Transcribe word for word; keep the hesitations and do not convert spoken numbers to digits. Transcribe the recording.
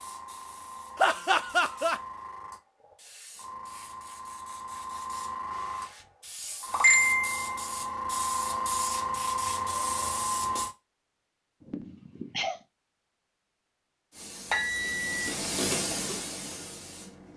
(no speech)